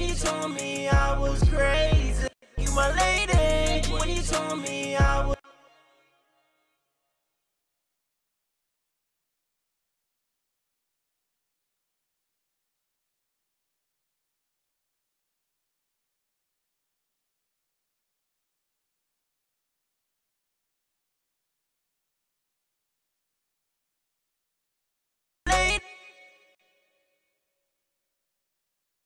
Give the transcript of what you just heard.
You told me I was crazy. You my lady. When you told me I was